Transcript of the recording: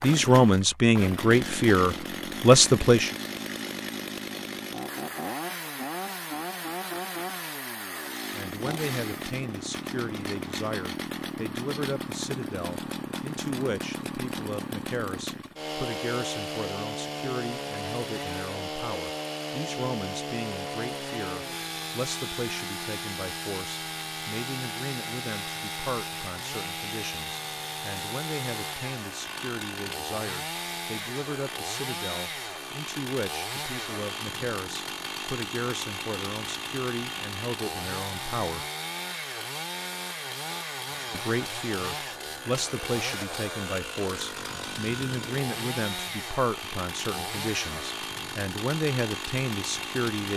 these Romans being in great fear, lest the place should when they had obtained the security they desired, they delivered up the citadel, into which the people of Machaerus put a garrison for their own security and held it in their own power. These Romans, being in great fear, lest the place should be taken by force, made an agreement with them to depart upon certain conditions. And when they had obtained the security they desired, they delivered up the citadel, into which the people of Machaerus put a garrison for their own security and held it in their own power. Great fear, lest the place should be taken by force, made an agreement with them to depart upon certain conditions. And when they had obtained the security they